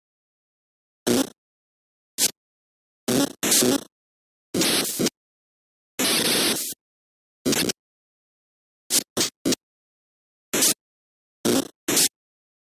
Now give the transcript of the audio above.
(no speech)